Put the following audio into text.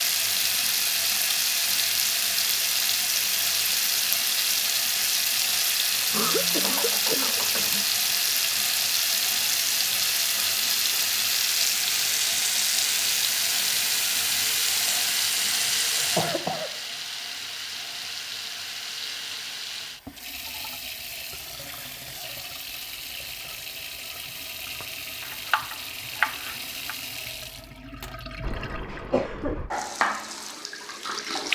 (no speech)